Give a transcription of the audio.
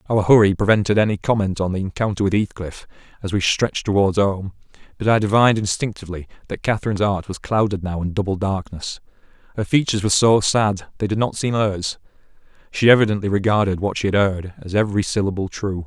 Our hurry prevented any comment on the encounter with Heathcliff as we stretched towards home, but I divined instinctively that Catherine's heart was clouded now in double darkness. Her features were so sad they did not seem hers. She evidently regarded what she had heard as every syllable true.